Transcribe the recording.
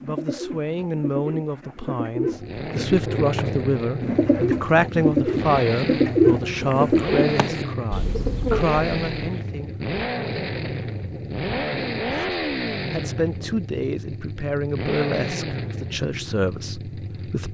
Above the swaying and moaning of the pines, the swift rush of the river, and the crackling of the fire, or the sharp, querulous cry unlike anything. I had spent 2 days in preparing a burlesque of the church service, with